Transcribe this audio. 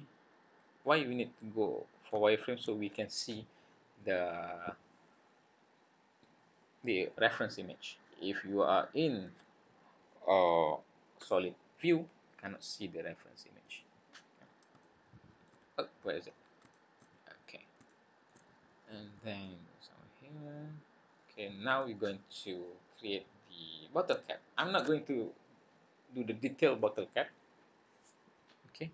why we need to go for wireframe, so we can see the reference image. If you are in solid view, you cannot see the reference image. Oh, where is it? Okay, and then here. Okay, now we're going to create the bottle cap. I'm not going to do the detailed bottle cap. Okay,